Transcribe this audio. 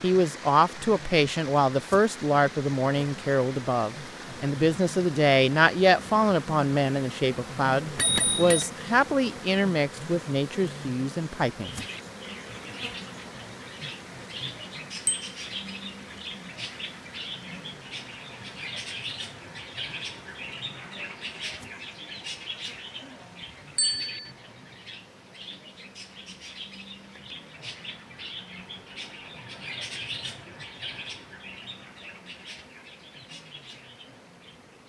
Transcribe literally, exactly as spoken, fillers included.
He was off to a patient while the first lark of the morning caroled above, and the business of the day, not yet fallen upon men in the shape of cloud, was happily intermixed with nature's hues and piping.